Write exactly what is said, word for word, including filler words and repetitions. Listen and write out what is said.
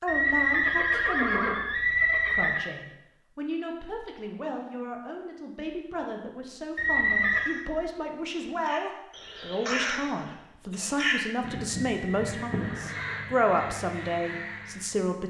"Oh, ma'am, how can you?" cried Jane, "when you know perfectly well you're our own little baby brother that we're so fond of." "You boys might wish as well." They all wished hard, for the sight was enough to dismay the most heartless. "Grow up some day," said Cyril bitterly.